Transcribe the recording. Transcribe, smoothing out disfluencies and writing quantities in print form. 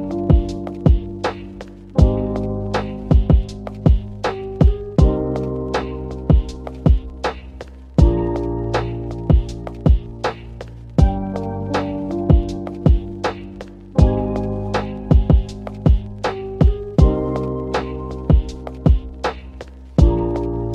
(no speech)